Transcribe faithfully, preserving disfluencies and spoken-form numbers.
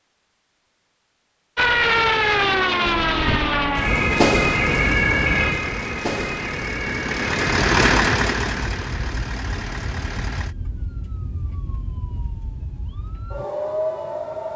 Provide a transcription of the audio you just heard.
(no speech)